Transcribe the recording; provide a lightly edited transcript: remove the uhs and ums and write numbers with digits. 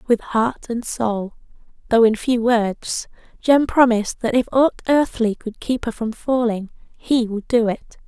with heart and soul, though in few words, Jem promised that if aught earthly could keep her from falling, he would do it.